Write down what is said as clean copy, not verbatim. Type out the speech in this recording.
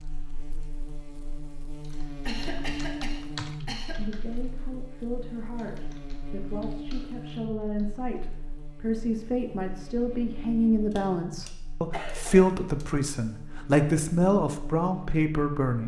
The gay hope filled her heart that whilst she kept Chauvelin in sight, Percy's fate might still be hanging in the balance. Filled the prison, like the smell of brown paper burning.